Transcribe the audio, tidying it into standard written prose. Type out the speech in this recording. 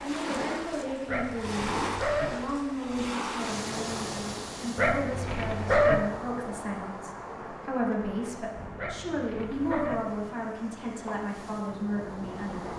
However base, but surely it would be more horrible if I were content to let my father's murder remain unanswered.